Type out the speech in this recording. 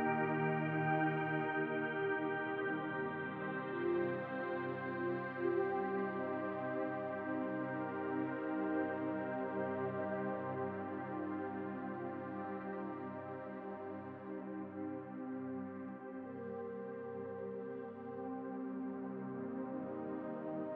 (no speech)